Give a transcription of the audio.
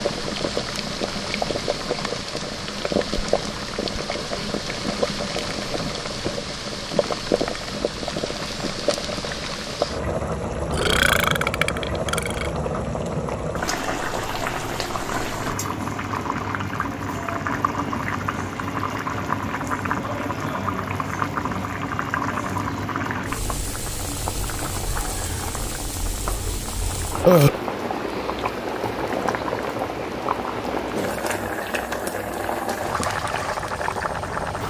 (no speech)